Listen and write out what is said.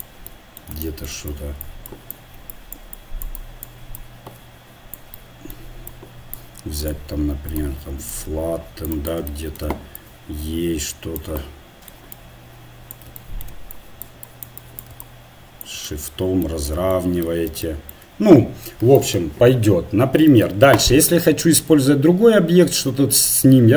Где-то что-то. Взять там, например, там flatten, да, где-то есть что-то. Шифтом разравниваете. Ну, в общем, пойдет. Например, дальше, если хочу использовать другой объект, что-то с ним, я